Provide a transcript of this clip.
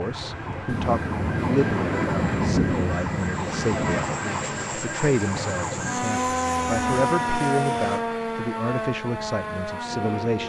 who talk liberally about simple life when it is sacred, betray themselves in camp by forever peering about for the artificial excitements of civilization.